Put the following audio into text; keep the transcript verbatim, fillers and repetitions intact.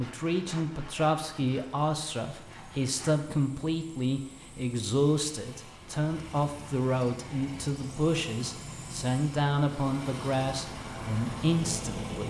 Reaching Petrovsky Ostrov, he stopped completely exhausted, turned off the road into the bushes, sank down upon the grass, and instantly